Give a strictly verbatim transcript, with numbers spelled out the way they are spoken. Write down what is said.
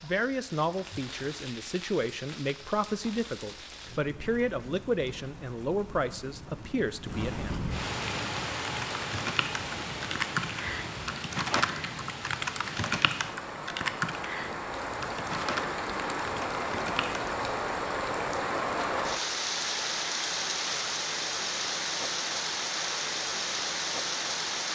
Various novel features in the situation make prophecy difficult, but a period of liquidation and lower prices appears to be at hand.